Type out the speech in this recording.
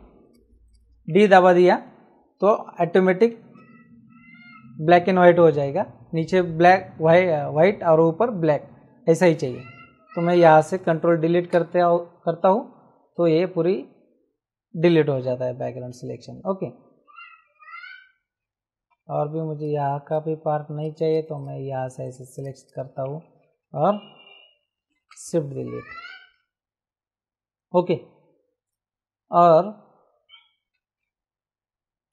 D दबा दिया तो ऑटोमेटिक ब्लैक एंड वाइट हो जाएगा, नीचे ब्लैक वाइट और ऊपर ब्लैक, ऐसा ही चाहिए। तो मैं यहाँ से कंट्रोल डिलीट करता हूँ तो ये पूरी डिलीट हो जाता है बैकग्राउंड सिलेक्शन। ओके, और भी मुझे यहाँ का भी पार्ट नहीं चाहिए तो मैं यहाँ से ऐसे सिलेक्ट करता हूँ और शिफ्ट डिलीट। ओके, और